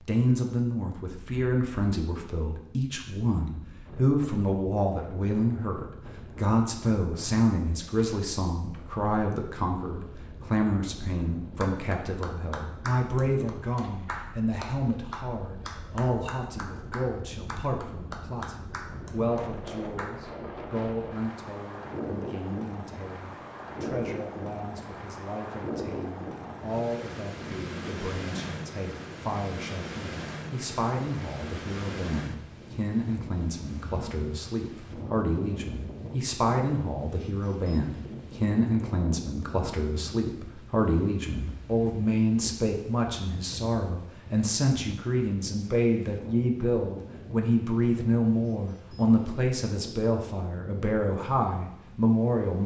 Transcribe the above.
Danes of the North with fear and frenzy were filled, each one who from the wall that wailing heard God's foe sounding his grisly song, cry of the conquered, clamorous pain from captive upheld. My brave are gone, and the helmet hard, all haughty with gold, shall part from plotted wealth of jewels, gold untold and gain untold, treasure at last with his life obtained. All of that booty the brand shall take, fire shall eat. He spied in hall the hero band, kin and clansmen clustered asleep, hardy legion. He spied in hall the hero band, kin and clansmen clustered asleep, hardy legion. Old Mayne spake much in his sorrow, and sent you greetings, and bade that ye build, when he breathed no more, on the place of his balefire a barrow high, memorial